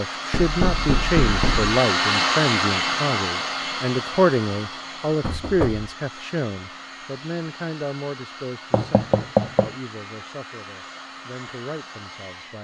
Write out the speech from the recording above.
should not be changed for light and transient causes, and accordingly, all experience hath shown that mankind are more disposed to suffer, while evils are sufferable, than to right themselves by